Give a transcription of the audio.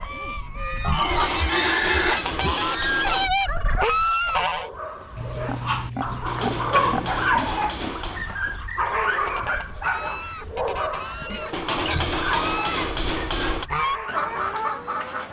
(no speech)